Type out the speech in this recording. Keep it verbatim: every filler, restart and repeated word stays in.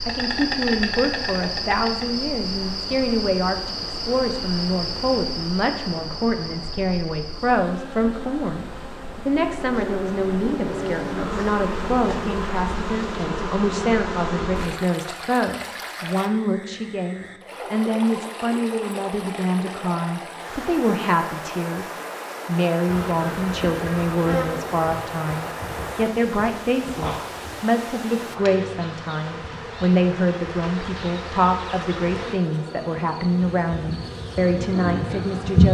I can keep you in work for a thousand years, and scaring away Arctic explorers from the North Pole is much more important than scaring away crows from corn. The next summer there was no need of a scarecrow, for not a crow came past the fireplace on which Santa Claus had written his notice to crows. One look she gave, and then his funny little mother began to cry, but they were happy tears. Merry, romping children they were in this far-off time, yet their bright faces must have looked grave sometimes when they heard the grown people talk of the great things that were happening around them. Very tonight, said Mister Joe.